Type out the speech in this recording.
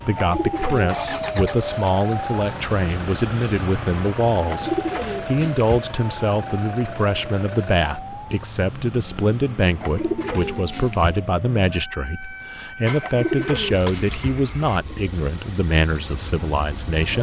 The Gothic prince, with a small and select train, was admitted within the walls. He indulged himself in the refreshment of the bath, accepted a splendid banquet, which was provided by the magistrate, and affected to show that he was not ignorant of the manners of civilized nations.